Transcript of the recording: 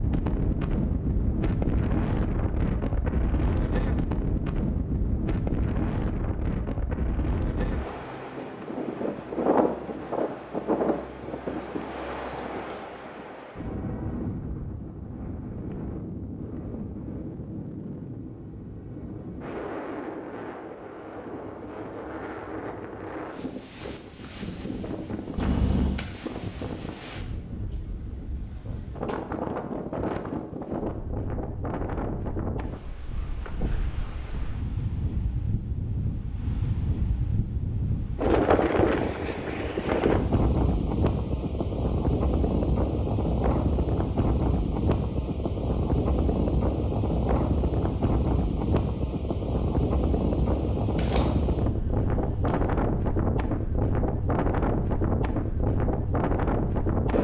(no speech)